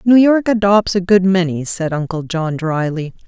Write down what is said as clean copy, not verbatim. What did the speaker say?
New York adopts a good many, said Uncle John dryly.